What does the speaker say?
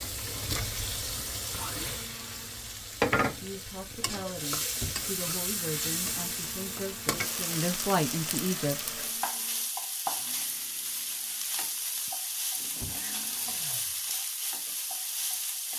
Use hospitality to the Holy Virgin and to St. Joseph during their flight into Egypt.